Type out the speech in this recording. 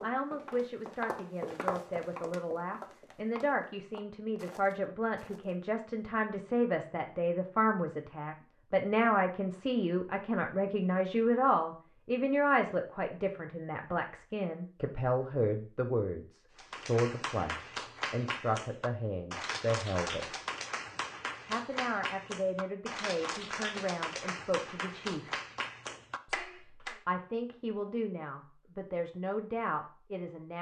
I almost wish it was dark again, the girl said with a little laugh. In the dark, you seemed to me the Sergeant Blunt who came just in time to save us that day the farm was attacked. But now I can see you, I cannot recognize you at all. Even your eyes look quite different in that black skin. Capel heard the words, saw the flash, and struck at the hand that held it. Half an hour after they had entered the cave, he turned around and spoke to the chief. I think he will do now, but there's no doubt it is a